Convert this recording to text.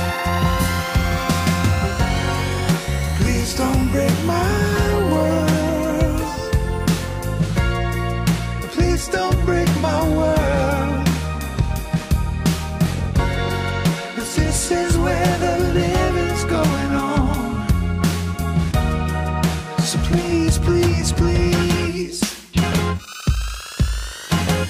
Please don't break my world. Please don't break my world. This is where the living's going on. So please, please, please.